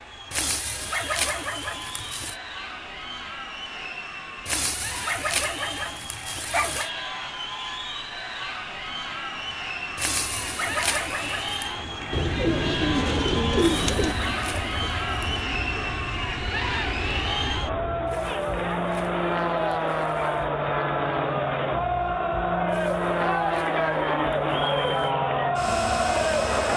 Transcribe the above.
(no speech)